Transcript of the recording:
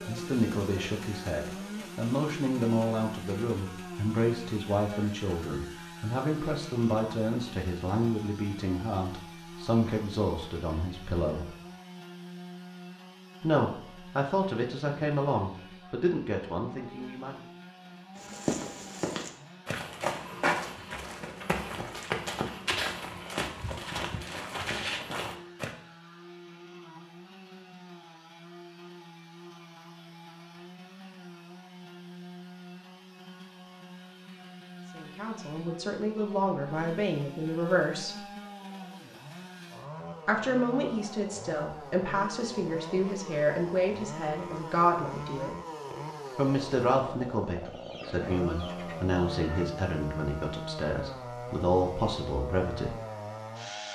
Mr. Nickleby shook his head, and motioning them all out of the room, embraced his wife and children, and having pressed them by turns to his languidly beating heart, sunk exhausted on his pillow. "No, I thought of it as I came along, but didn't get one, thinking you might..." Council would certainly live longer by obeying it than the reverse. After a moment he stood still, and passed his fingers through his hair and waved his head as a god might do it. "From Mr. Ralph Nickleby," said Newman, announcing his errand when he got upstairs, with all possible brevity.